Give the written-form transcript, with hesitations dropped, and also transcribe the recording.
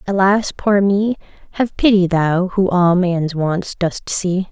Alas, poor me, have pity thou, who all man's wants dost see.